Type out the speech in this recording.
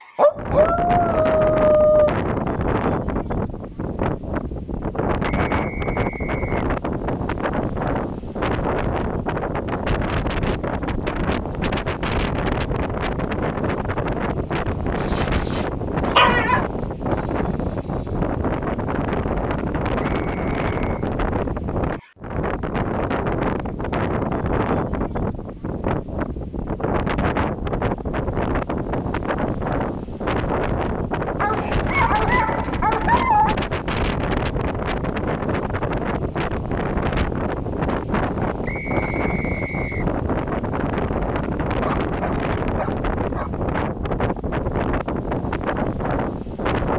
(no speech)